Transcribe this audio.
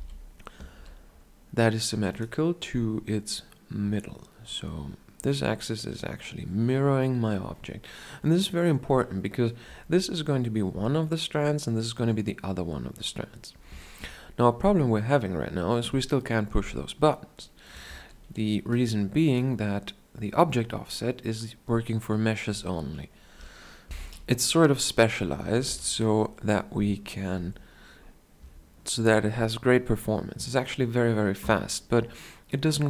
that is symmetrical to its middle. So this axis is actually mirroring my object. And this is very important because this is going to be one of the strands and this is going to be the other one of the strands. Now a problem we're having right now is we still can't push those buttons. The reason being that the object offset is working for meshes only. It's sort of specialized so that it has great performance. It's actually very, very fast, but it doesn't